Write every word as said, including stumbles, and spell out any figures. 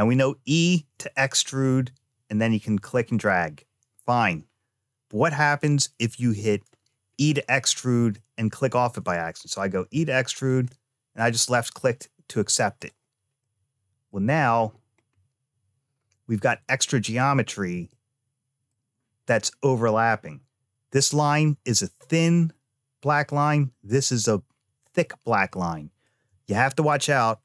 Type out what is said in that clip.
And we know E to extrude, and then you can click and drag. Fine. But what happens if you hit E to extrude and click off it by accident? So I go E to extrude, and I just left clicked to accept it. Well, now we've got extra geometry that's overlapping. This line is a thin black line. This is a thick black line. You have to watch out